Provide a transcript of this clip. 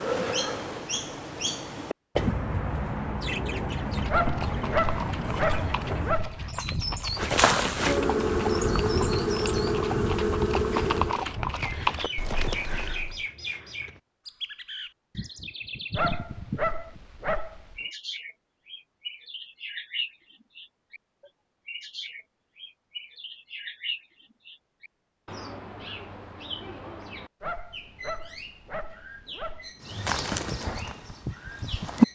(no speech)